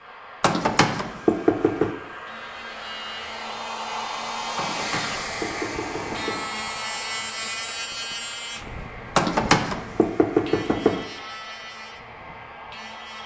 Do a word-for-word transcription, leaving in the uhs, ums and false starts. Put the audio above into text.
(no speech)